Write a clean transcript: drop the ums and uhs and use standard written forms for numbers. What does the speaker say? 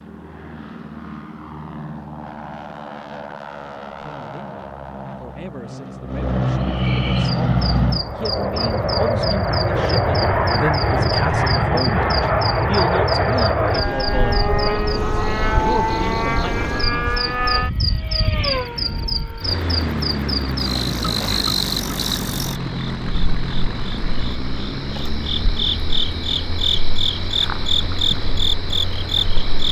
Forever since the revolution of Scotland, he had remained constantly shipping within his castle of Hermitage. He'll not believe nor believe the might of